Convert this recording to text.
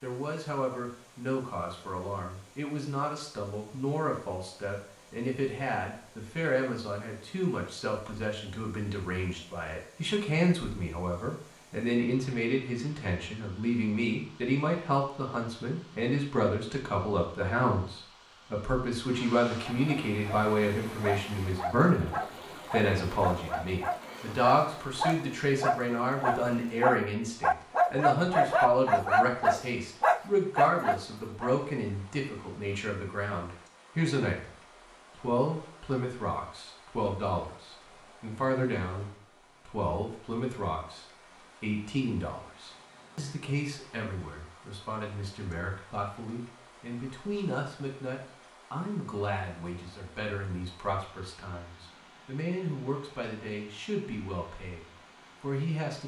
There was, however, no cause for alarm. It was not a stumble nor a false step, and if it had, the fair Amazon had too much self-possession to have been deranged by it. He shook hands with me, however, and then intimated his intention of leaving me that he might help the huntsman and his brothers to couple up the hounds, a purpose which he rather communicated by way of information to Miss Vernon than as apology to me. The dogs pursued the trace of Reynard with unerring instinct, and the hunters followed with reckless haste, regardless of the broken and difficult nature of the ground. Here's the knife. 12 Plymouth Rocks, $12. And farther down, 12 Plymouth Rocks, $18. This is the case everywhere, responded Mr. Merrick thoughtfully. And between us, McNutt, I'm glad wages are better in these prosperous times. The man who works by the day should be well paid, for he has to